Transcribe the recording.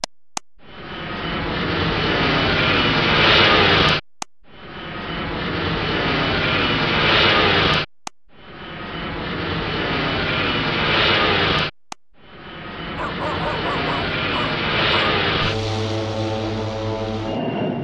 (no speech)